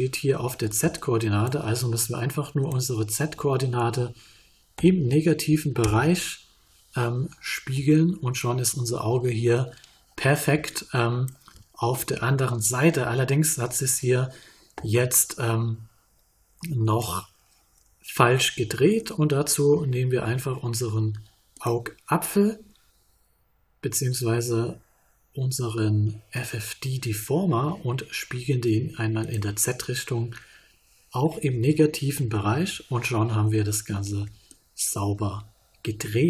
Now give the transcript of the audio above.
steht hier auf der z-Koordinate, also müssen wir einfach nur unsere z-Koordinate im negativen Bereich spiegeln und schon ist unser Auge hier perfekt auf der anderen Seite. Allerdings hat es hier jetzt noch falsch gedreht und dazu nehmen wir einfach unseren Augapfel bzw. unseren FFD Deformer und spiegeln den einmal in der Z-Richtung auch im negativen Bereich und schon haben wir das Ganze sauber gedreht.